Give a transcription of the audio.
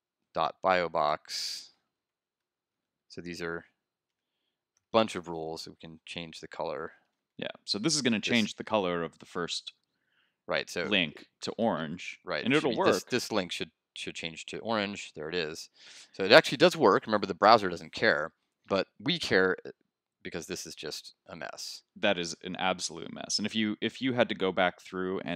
.biobox. So these are a bunch of rules. We can change the color. Yeah, so this is going to change the color of the first link to orange. Right, and it'll work. This link should change to orange. There it is. So it actually does work. Remember, the browser doesn't care, but we care because this is just a mess. That is an absolute mess. And if you had to go back through and